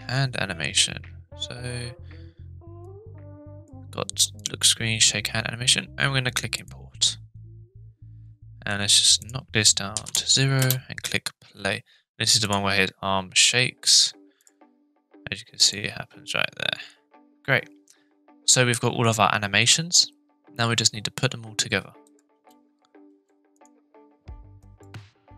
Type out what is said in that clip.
hand animation. So got look screen, shake hand animation, and we're going to click import. And let's just knock this down to 0 and click play. This is the one where his arm shakes. As you can see, it happens right there. Great. So we've got all of our animations. Now we just need to put them all together.